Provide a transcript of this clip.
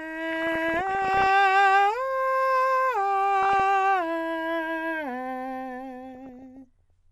(no speech)